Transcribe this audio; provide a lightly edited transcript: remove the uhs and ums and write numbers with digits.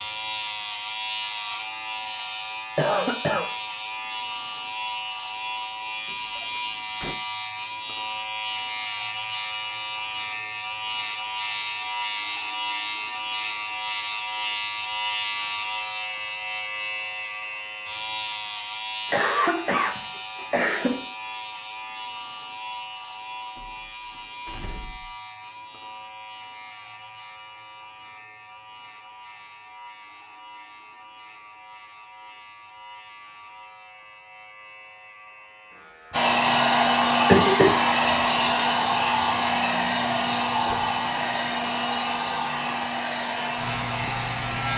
(no speech)